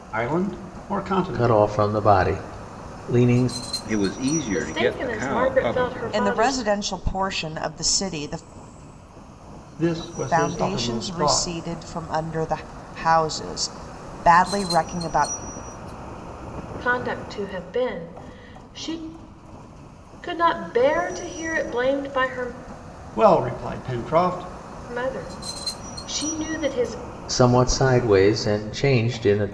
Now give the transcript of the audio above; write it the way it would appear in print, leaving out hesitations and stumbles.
Island or continent? Cut off from the body. Leaning. It was easier to get the cow covered. In the residential portion of the city, the foundations receded from under the houses, badly wrecking about conduct to have been. She could not bear to hear it blamed by her. Well, replied Pencroft, mother. She knew that his somewhat sideways and changed in a